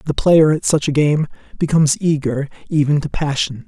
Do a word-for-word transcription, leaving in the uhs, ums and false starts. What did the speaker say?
The player at such a game becomes eager even to passion.